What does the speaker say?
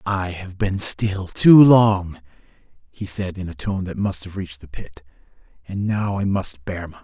"I have been still too long," he said in a tone that must have reached the pit, "and now I must bear